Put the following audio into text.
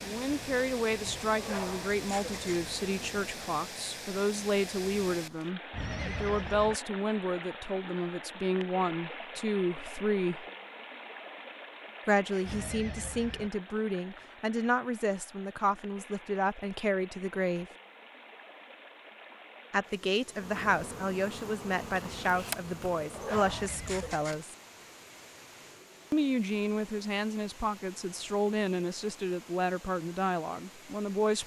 The wind carried away the striking of the great multitude of city church clocks, for those lay to leeward of them. But there were bells to windward that told them of its being 1, 2, 3. Gradually he seemed to sink into brooding, and did not resist when the coffin was lifted up and carried to the grave. At the gate of the house, Alyosha was met by the shouts of the boys, Alyosha's schoolfellows. Eugene, with his hands in his pockets, had strolled in and assisted at the latter part of the dialogue. When the boys